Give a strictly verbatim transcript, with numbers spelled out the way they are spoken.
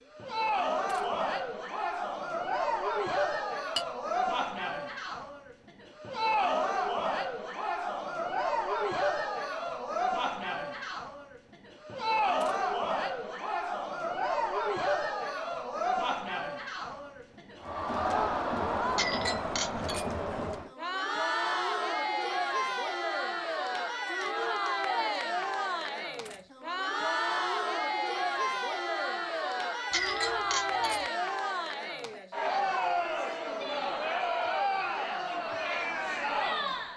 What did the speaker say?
(no speech)